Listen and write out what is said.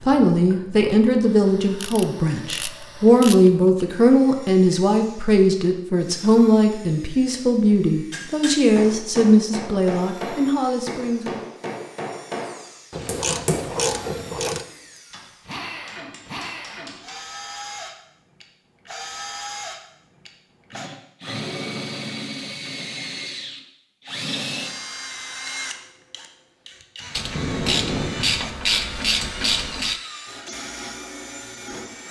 Finally, they entered the village of Cold Branch. Warmly, both the colonel and his wife praised it for its homelike and peaceful beauty. "Those years," said Mrs. Blaylock, "in Holly Springs."